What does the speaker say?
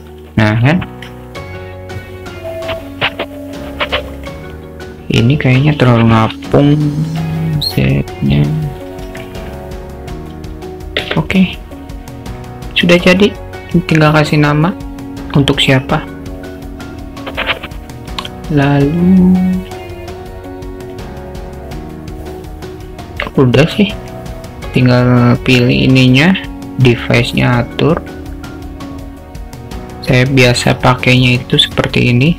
Nah kan, ini kayaknya terlalu ngapung setnya. Oke, sudah jadi, tinggal kasih nama untuk siapa. Lalu udah sih, tinggal pilih ininya, device-nya atur. Saya biasa pakainya itu seperti ini,